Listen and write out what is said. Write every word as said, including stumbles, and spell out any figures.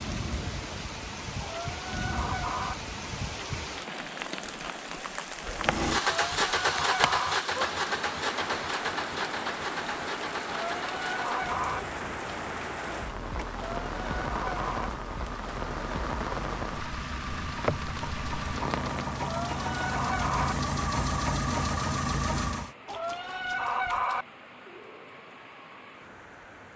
(no speech)